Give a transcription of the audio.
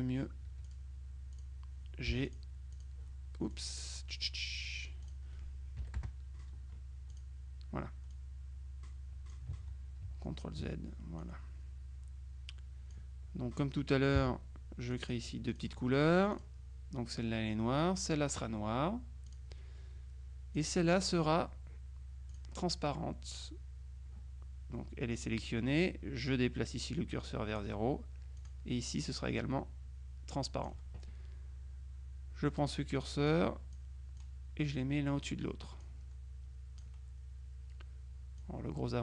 mieux. J'ai... Oups. Voilà. CTRL Z, voilà. Donc comme tout à l'heure, je crée ici deux petites couleurs. Donc celle-là elle est noire, celle-là sera noire. Et celle-là sera transparente. Donc elle est sélectionnée, je déplace ici le curseur vers 0. Et ici ce sera également transparent. Je prends ce curseur et je les mets l'un au-dessus de l'autre. Le gros